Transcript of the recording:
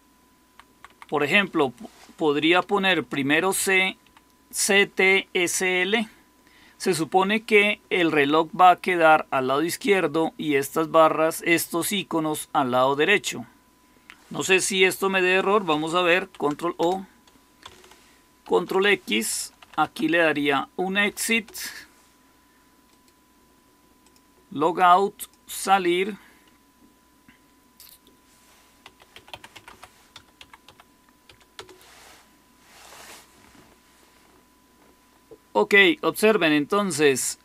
Por ejemplo, podría poner primero CTSL. Se supone que el reloj va a quedar al lado izquierdo y estas barras, estos iconos al lado derecho. No sé si esto me dé error, vamos a ver, control O, control X, aquí le daría un exit, logout, salir, ok, observen entonces,